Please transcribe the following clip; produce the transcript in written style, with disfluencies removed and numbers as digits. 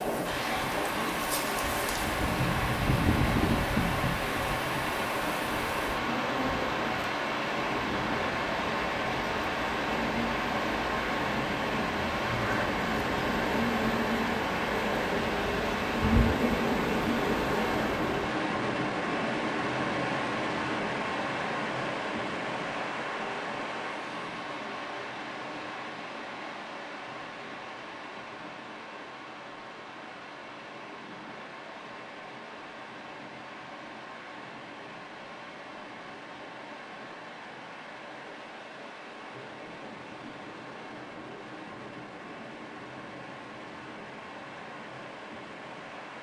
(no speech)